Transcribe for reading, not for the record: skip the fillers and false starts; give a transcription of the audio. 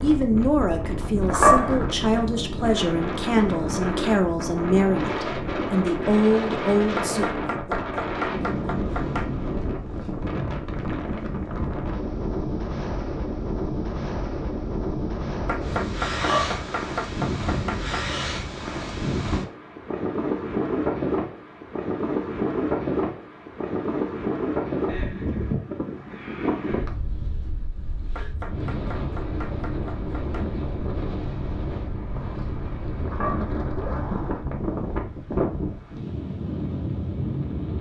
Even Nora could feel a simple, childish pleasure in candles and carols and merriment, and the old soup.